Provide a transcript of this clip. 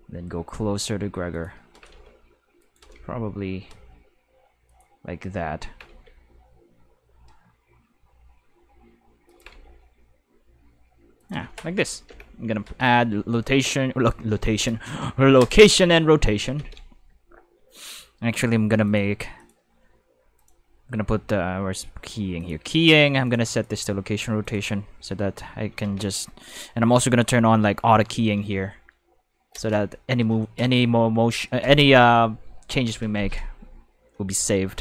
Then go closer to Gregor. Probably like that. Yeah, like this. I'm gonna add location and rotation. Actually, I'm gonna put where's keying here? Keying. I'm gonna set this to location rotation so that I can just, and I'm also gonna turn on like auto keying here, so that any changes we make will be saved.